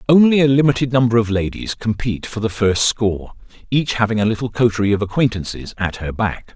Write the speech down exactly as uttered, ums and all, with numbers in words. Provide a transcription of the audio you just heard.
Only a limited number of ladies compete for the first score, each having a little coterie of acquaintances at her back.